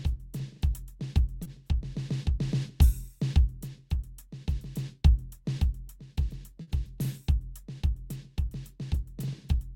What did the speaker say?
(no speech)